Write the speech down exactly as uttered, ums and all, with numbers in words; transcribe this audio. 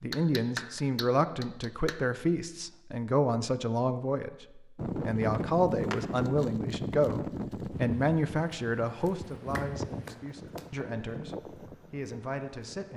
The Indians seemed reluctant to quit their feasts and go on such a long voyage, and the alcalde was unwilling they should go, and manufactured a host of lies and excuses. The stranger enters. He is invited to sit